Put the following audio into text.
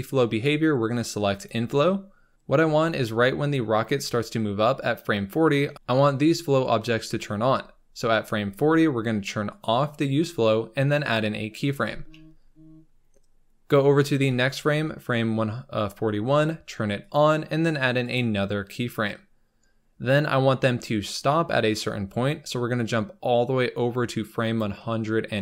flow behavior, we're going to select inflow. What I want is right when the rocket starts to move up at frame 40, I want these flow objects to turn on. So at frame 40, we're going to turn off the use flow and then add in a keyframe. Go over to the next frame, frame 41, turn it on, and then add in another keyframe. Then I want them to stop at a certain point, so we're going to jump all the way over to frame 108.